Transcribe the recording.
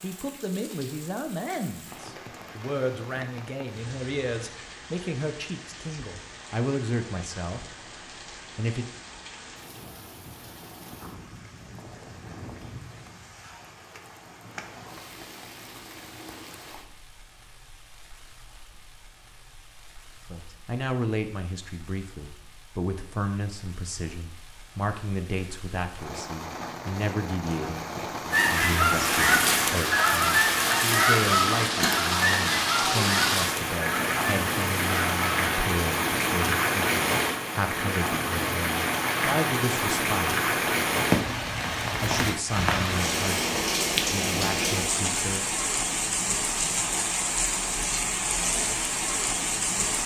He put them in with his own hands. The words rang again in her ears, making her cheeks tingle. I will exert myself, and if it... I now relate my history briefly, but with firmness and precision, marking the dates with accuracy, and never deviating from the investigation. These days are likely to remain swinging across the bed, head hanging down and pale, half covered with her hair. Why did this respite? I should have sunk under the hardship, in the rational creature.